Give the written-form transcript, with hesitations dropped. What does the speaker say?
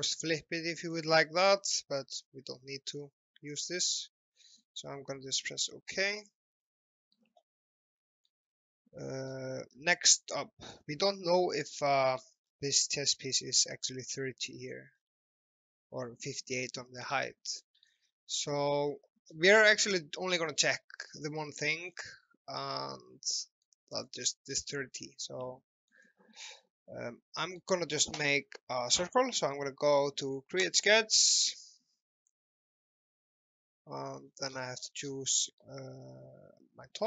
Just flip it if you would like that, but we don't need to use this. So I'm gonna just press OK. Next up, we don't know if this test piece is actually 30 here or 58 on the height. So we are actually only going to check the one thing, and that's just this 30. So I'm going to just make a circle. So I'm going to go to create sketch, and then I have to choose my top.